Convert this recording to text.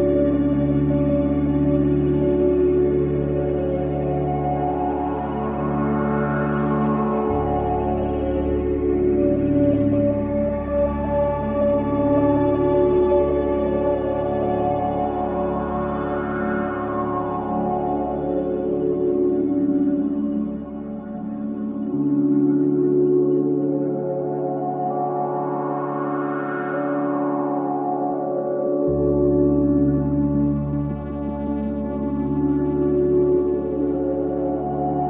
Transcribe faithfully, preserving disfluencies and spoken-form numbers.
(no speech)